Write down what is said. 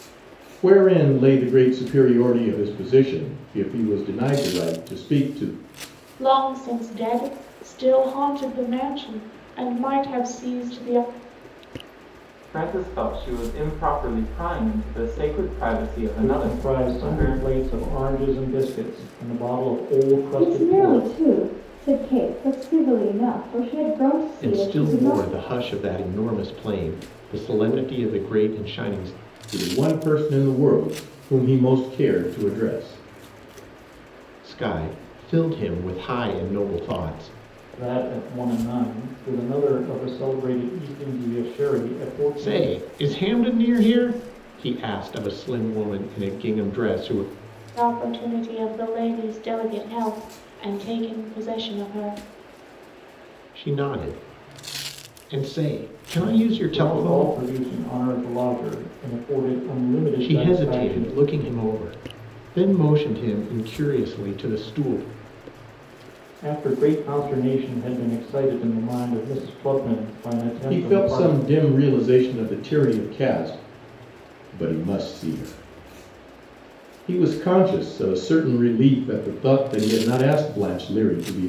Wherein lay the great superiority of his position, if he was denied the right to speak to? Long since dead, still haunted the mansion, and might have seized the... Frances felt she was improperly prying into the sacred privacy of another. Comprised 100 plates of oranges and biscuits, and a bottle of old crusted pork. It's nearly 2, said Kate, but civilly enough, for she had grown to see it. And still more the hush of that enormous plain, the solemnity of the great and shining... to the one person in the world whom he most cared to address. Sky filled him with high and noble thoughts. That at 1 and 9, with another of the celebrated East India sherry at 14. Say, is Hampden near here? He asked of a slim woman in a gingham dress who... The opportunity of the lady's delicate health and taking possession of her. She nodded. And say, can I use your telephone? All produced in honor of the lodger and afforded unlimited... She hesitated, looking him over, then motioned him incuriously to the stool. After great consternation had been excited in the mind of Mrs. Plugman by an attempt... He felt some dim realization of the tyranny of caste, but he must see her. He was conscious of a certain relief at the thought that he had not asked Blanche Leary to be